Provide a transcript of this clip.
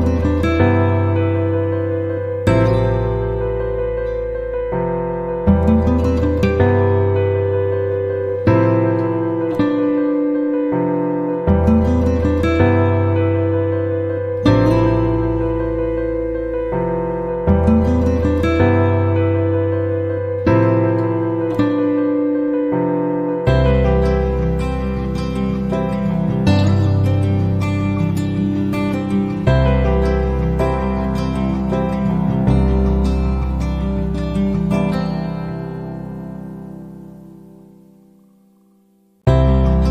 (no speech)